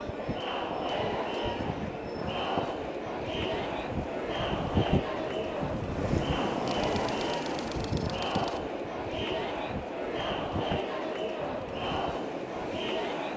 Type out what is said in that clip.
(no speech)